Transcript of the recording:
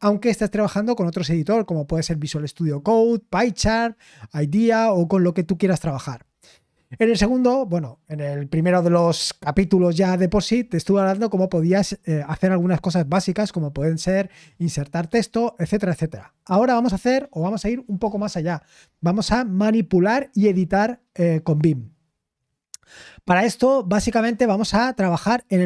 aunque estés trabajando con otros editores como puede ser Visual Studio Code, PyCharm, IDEA o con lo que tú quieras trabajar. En el segundo, bueno, en el primero de los capítulos ya de por sí, te estuve hablando cómo podías hacer algunas cosas básicas como pueden ser insertar texto, etcétera, etcétera. Ahora vamos a ir un poco más allá. Vamos a manipular y editar con Vim. Para esto, básicamente, vamos a trabajar en